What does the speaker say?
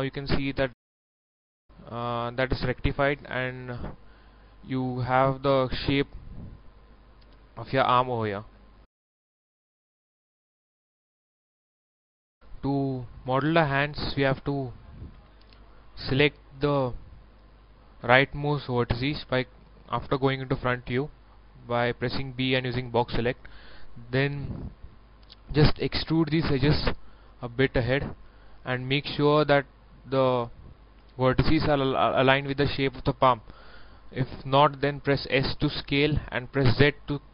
you can see that that is rectified, and you have the shape of your arm over here. To model the hands, we have to select the rightmost vertices after going into front view by pressing B and using box select. Then just extrude these edges a bit ahead and make sure that the vertices are aligned with the shape of the palm. If not, then press S to scale and press Z to